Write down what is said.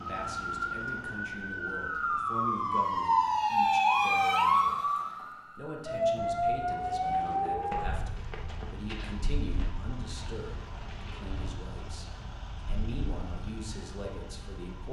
ambassadors to every country in the world, forming a government, each of their own. No attention was paid to this beyond that of laughter, but he had continued, undisturbed, to claim his rights, and meanwhile use his legates for the important